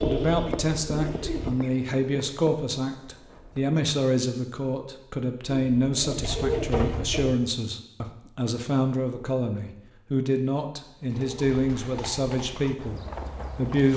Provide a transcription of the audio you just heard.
Without the Test Act and the Habeas Corpus Act, the emissaries of the court could obtain no satisfactory assurances as a founder of a colony who did not, in his dealings with a savage people, abuse